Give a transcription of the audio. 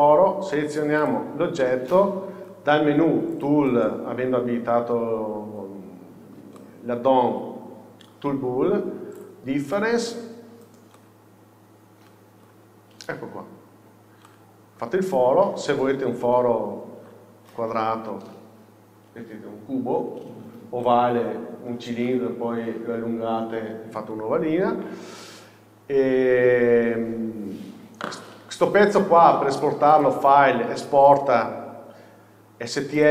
Selezioniamo l'oggetto, dal menu Tool, avendo abilitato l'add-on Tool Bool, Difference, ecco qua. Fate il foro, se volete un foro quadrato, mettete un cubo, ovale, un cilindro, poi lo allungate e fate un'ovalina. Questo pezzo qua, per esportarlo, file, esporta STL